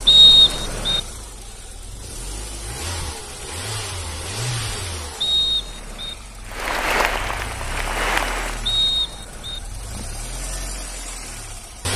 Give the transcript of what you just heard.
(no speech)